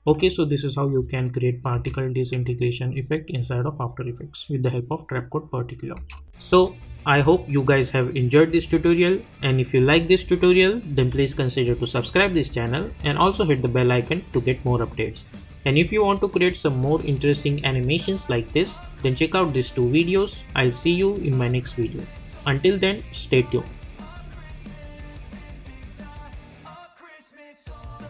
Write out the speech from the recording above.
Okay, so this is how you can create particle disintegration effect inside of After Effects with the help of Trapcode Particular. So I hope you guys have enjoyed this tutorial, and if you like this tutorial then please consider to subscribe this channel and also hit the bell icon to get more updates. And if you want to create some more interesting animations like this, then check out these 2 videos. I'll see you in my next video. Until then, stay tuned.